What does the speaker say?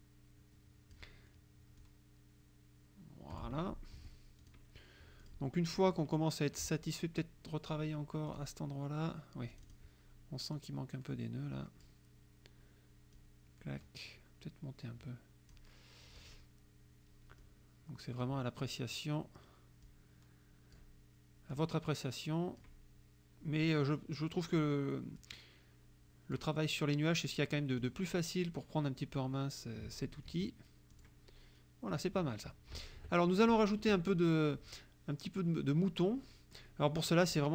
Voilà. Donc une fois qu'on commence à être satisfait, peut-être retravailler encore à cet endroit-là. Oui. On sent qu'il manque un peu des nœuds là. Clac. Peut-être monter un peu. Donc c'est vraiment à l'appréciation. À votre appréciation. Mais je trouve que le travail sur les nuages, c'est ce qu'il y a quand même de plus facile pour prendre un petit peu en main cet outil. Voilà, c'est pas mal ça. Alors nous allons rajouter un petit peu de mouton. Alors pour cela, c'est vraiment